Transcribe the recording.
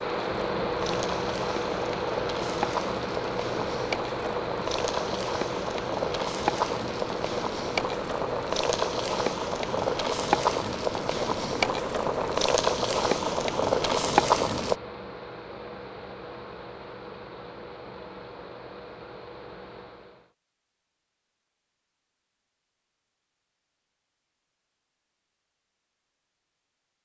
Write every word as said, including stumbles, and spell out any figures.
(no speech)